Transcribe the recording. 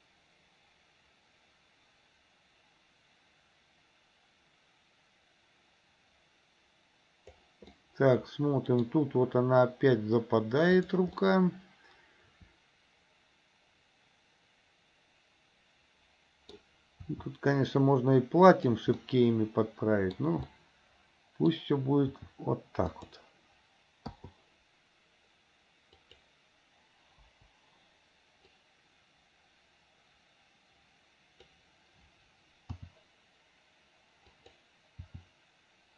Так, смотрим. Тут вот она опять западает, рука. Тут, конечно, можно и платьем шипкеями подправить, но пусть все будет вот так вот.